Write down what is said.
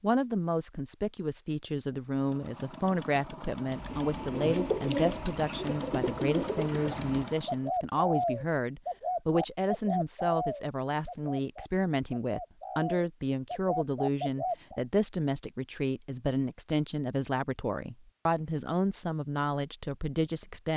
One of the most conspicuous features of the room is the phonograph equipment on which the latest and best productions by the greatest singers and musicians can always be heard, but which Edison himself is everlastingly experimenting with, under the incurable delusion that this domestic retreat is but an extension of his laboratory. He broadened his own sum of knowledge to a prodigious extent.